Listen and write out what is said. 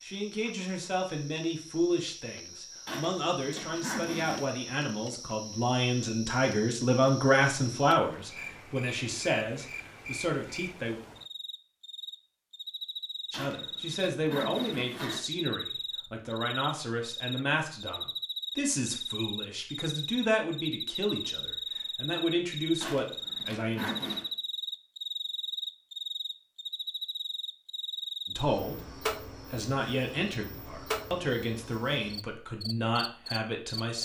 She engages herself in many foolish things, among others trying to study out why the animals, called lions and tigers, live on grass and flowers, when, as she says, the sort of teeth they each other. She says they were only made for scenery, like the rhinoceros and the mastodon. This is foolish, because to do that would be to kill each other, and that would introduce what, as I am told, has not yet entered the park. Shelter against the rain, but could not have it to myself.